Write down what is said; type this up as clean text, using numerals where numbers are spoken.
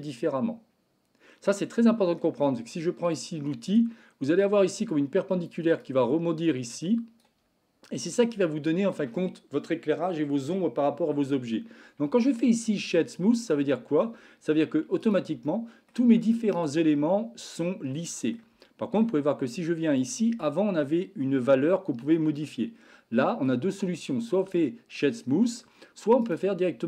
différemment. Ça, c'est très important de comprendre. C'est que si je prends ici l'outil, vous allez avoir ici comme une perpendiculaire qui va remondir ici. Et c'est ça qui va vous donner en fin de compte votre éclairage et vos ombres par rapport à vos objets. Donc quand je fais ici Shade Smooth, ça veut dire quoi? Ça veut dire que automatiquement, tous mes différents éléments sont lissés. Par contre, vous pouvez voir que si je viens ici, avant on avait une valeur qu'on pouvait modifier. Là, on a deux solutions. Soit on fait Shade Smooth, soit on peut faire directement